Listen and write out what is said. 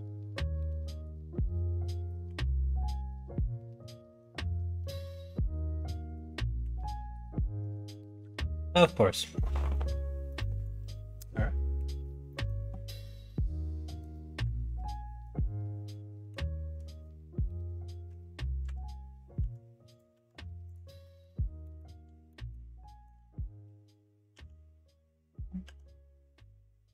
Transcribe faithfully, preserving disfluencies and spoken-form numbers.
Of course. All right.